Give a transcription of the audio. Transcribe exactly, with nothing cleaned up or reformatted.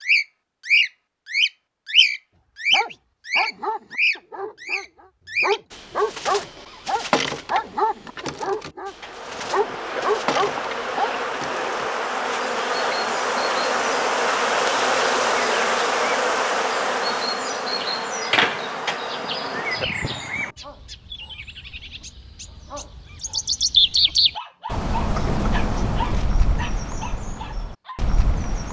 (no speech)